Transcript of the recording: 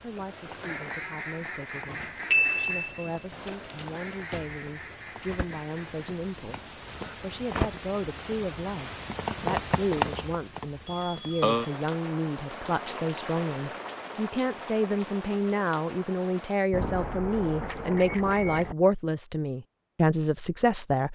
Her life with Stephen could have no sacredness. She must forever sink and wander vaguely, driven by uncertain impulse. For she had let go the clue of love, that clue which once in the far-off years her young need had clutched so strongly. "You can't save them from pain now. You can only tear yourself from me and make my life worthless to me." Chances of success there,